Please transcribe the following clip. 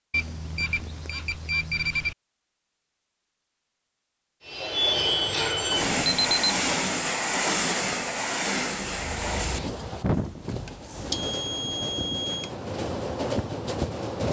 (no speech)